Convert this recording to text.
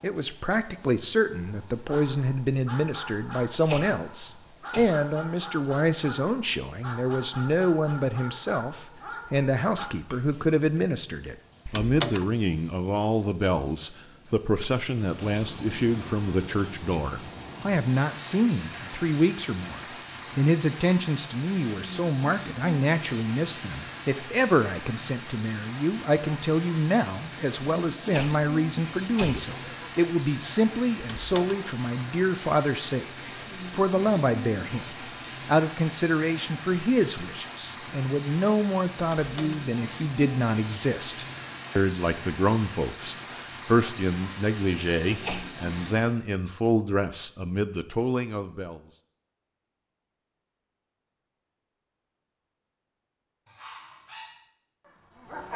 It was practically certain that the poison had been administered by someone else, and on Mr. Weiss's own showing there was no one but himself and the housekeeper who could have administered it. Amid the ringing of all the bells, the procession at last issued from the church door. I have not seen him for 3 weeks or more, and his attentions to me were so marked I naturally missed them. If ever I consent to marry you, I can tell you now, as well as then, my reason for doing so. It will be simply and solely for my dear father's sake, for the love I bear him, out of consideration for his wishes, and with no more thought of you than if you did not exist. Like the grown folks, first in negligee and then in full dress amid the tolling of bells.